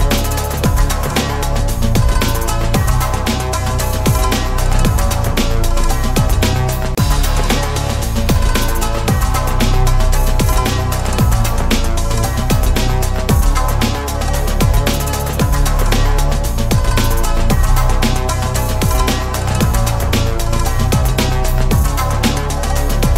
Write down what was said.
(no speech)